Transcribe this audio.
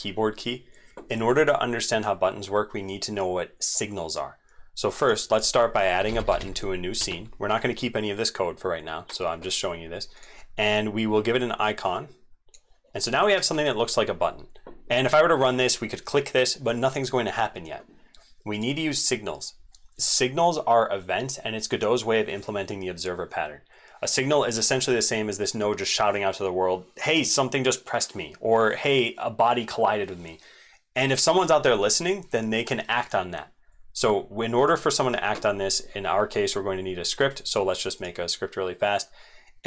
keyboard key. In order to understand how buttons work, we need to know what signals are. So first, let's start by adding a button to a new scene. We're not going to keep any of this code for right now, so I'm just showing you this. And we will give it an icon. And so now we have something that looks like a button. And if I were to run this, we could click this, but nothing's going to happen yet. We need to use signals. Signals are events, and it's Godot's way of implementing the observer pattern. A signal is essentially the same as this node just shouting out to the world, hey, something just pressed me, or hey, a body collided with me. And if someone's out there listening, then they can act on that. So in order for someone to act on this, in our case, we're going to need a script. So let's just make a script really fast.